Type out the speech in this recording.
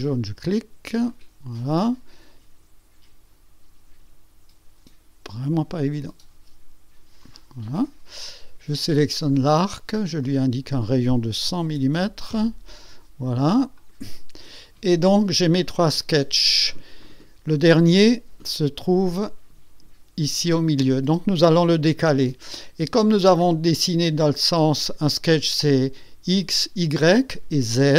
jaune, je clique. Voilà. Vraiment pas évident. Voilà. Je sélectionne l'arc, je lui indique un rayon de 100 mm. Voilà. Et donc j'ai mes 3 sketchs. Le dernier se trouve ici au milieu. Donc nous allons le décaler. Et comme nous avons dessiné dans le sens, un sketch c'est X, Y et Z,